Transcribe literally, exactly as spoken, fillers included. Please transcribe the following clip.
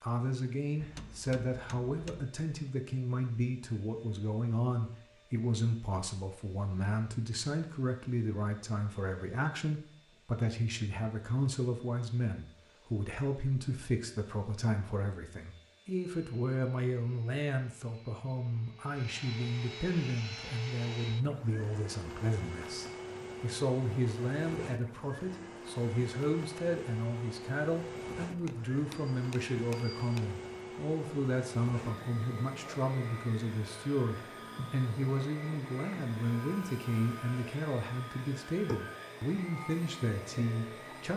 Others again said that however attentive the king might be to what was going on, it was impossible for one man to decide correctly the right time for every action, but that he should have a council of wise men who would help him to fix the proper time for everything. If it were my own land, thought Pahom, I should be independent and there would not be all this unpleasantness. He sold his land at a profit, sold his homestead and all his cattle, and withdrew from membership of the convent. All through that summer Pahom had much trouble because of the steward, and he was even glad when winter came and the cattle had to be stabled. We finished their tea.